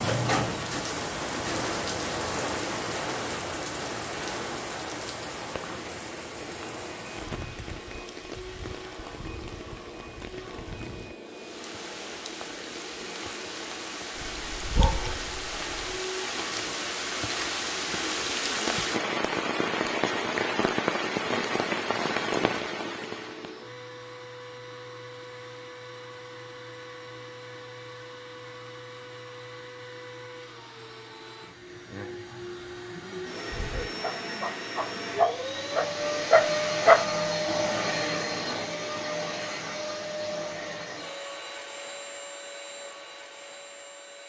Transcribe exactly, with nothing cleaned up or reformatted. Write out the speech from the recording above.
(no speech)